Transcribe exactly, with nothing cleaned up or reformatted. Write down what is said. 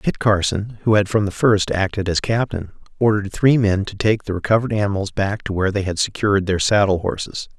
Kit Carson, who had from the first acted as captain, ordered three men to take the recovered animals back to where they had secured their saddle horses.